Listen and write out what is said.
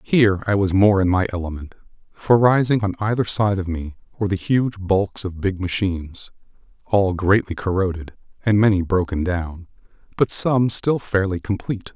Here I was more in my element, for rising on either side of me were the huge bulks of big machines, all greatly corroded and many broken down, but some still fairly complete.